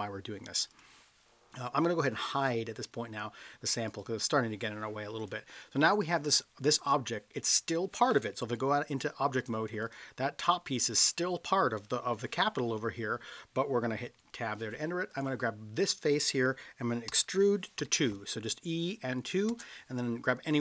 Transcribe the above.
why we're doing this. I'm going to go ahead and hide at this point now the sample because it's starting to get in our way a little bit. So now we have this object. It's still part of it. So if I go out into object mode here, that top piece is still part of the capital over here, but we're going to hit tab there to enter it. I'm going to grab this face here. I'm going to extrude to 2. So just E and 2, and then grab any